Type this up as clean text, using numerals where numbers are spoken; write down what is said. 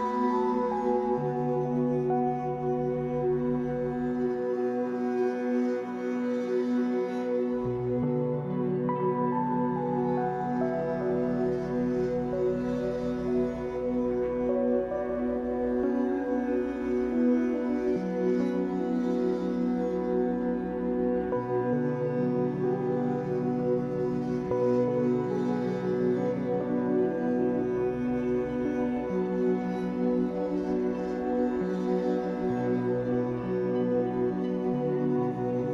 (no speech)